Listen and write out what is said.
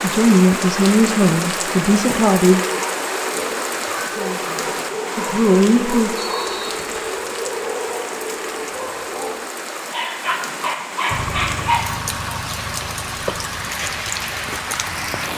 Joining at Henry's home, the decent cottage, the growing fruits.